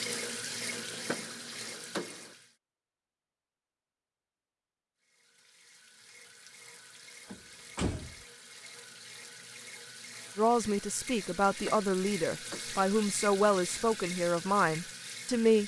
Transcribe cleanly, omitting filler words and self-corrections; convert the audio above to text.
Draws me to speak about the other leader, by whom so well is spoken here of mine. To me,